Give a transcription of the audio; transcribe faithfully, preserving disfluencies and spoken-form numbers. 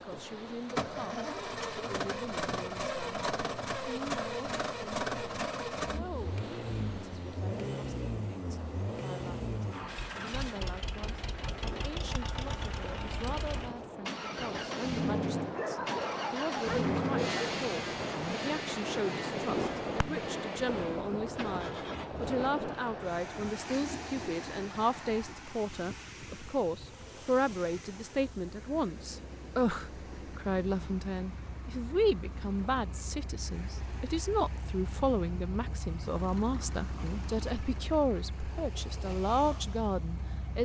Because she was in the car with the woman named No, this is what I was thinking. I laughed. Remember, likewise, an ancient philosopher was rather a bad friend of the gods and the magistrates. He was within his rights, of course, but the action showed distrust, at which the general only smiled. But he laughed outright when the still stupid and half-dazed porter, of course, corroborated the statement at once. Ugh, cried La Fontaine. If we become bad citizens, it is not through following the maxims of our master that Epicurus purchased a large garden